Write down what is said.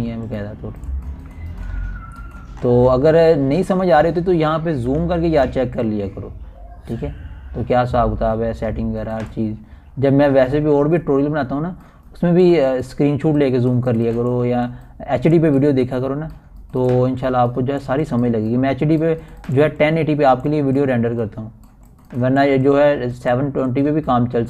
मैं कह रहा तो अगर नहीं समझ आ रही थी तो यहाँ पे जूम करके याद चेक कर लिया करो, ठीक है। तो क्या हिसाब किताब है, सेटिंग वगैरह हर चीज़। जब मैं वैसे भी और भी ट्यूटोरियल बनाता हूँ ना, उसमें भी स्क्रीनशॉट लेके जूम कर लिया करो या HD पे वीडियो देखा करो ना, तो इंशाल्लाह आपको जो है सारी समझ लगेगी। मैं HD पे जो है 1080 पे आपके लिए वीडियो रेंडर करता हूँ, वरना ये जो है 720 पे भी काम चल